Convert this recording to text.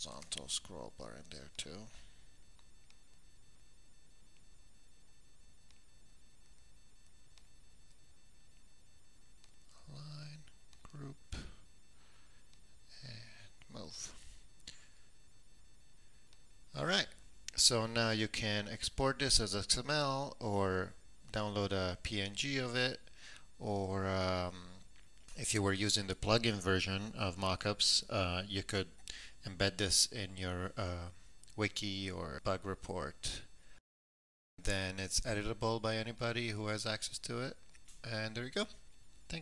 horizontal scroll bar in there too. Align, group, and move. Alright, so now you can export this as XML or download a PNG of it, or if you were using the plugin version of Mockups, you could embed this in your wiki or bug report. Then it's editable by anybody who has access to it. And there you go.